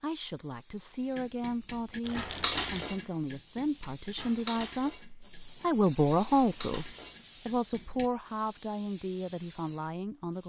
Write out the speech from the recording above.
I should like to see her again, thought he, and since only a thin partition divides us, I will bore a hole through. It was a poor half-dying deer that he found lying on the ground.